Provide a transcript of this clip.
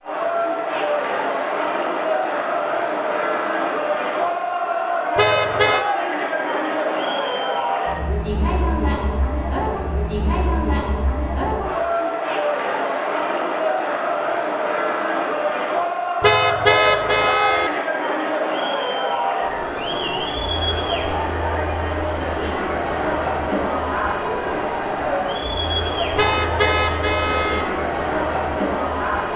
(no speech)